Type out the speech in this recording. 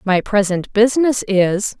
My present business is